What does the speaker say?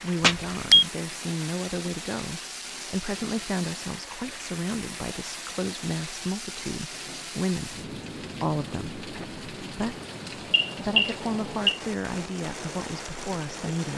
We went on, there seemed no other way to go, and presently found ourselves quite surrounded by this close-massed multitude, women, all of them. But I could form a far clearer idea of what was before us than either